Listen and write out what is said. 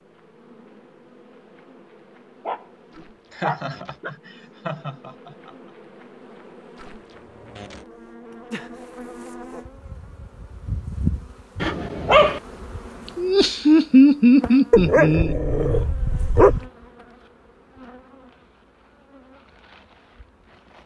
(no speech)